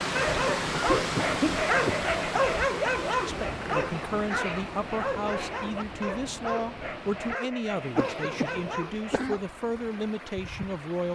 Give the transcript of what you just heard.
Expect the concurrence of the upper house either to this law or to any other which they should introduce for the further limitation of royal